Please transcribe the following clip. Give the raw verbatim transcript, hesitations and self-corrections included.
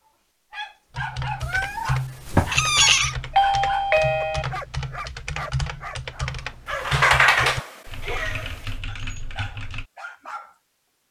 (no speech)